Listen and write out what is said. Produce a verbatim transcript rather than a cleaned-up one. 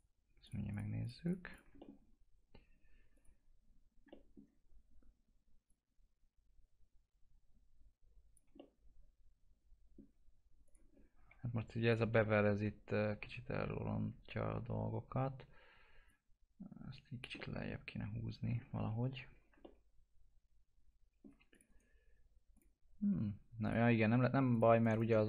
Ezt mindjárt megnézzük. Hát most ugye ez a bevel, ez itt kicsit elrontja a dolgokat. Ezt egy kicsit lejjebb kéne húzni valahogy. Hmm. Na ja, igen, nem, nem baj, mert ugye az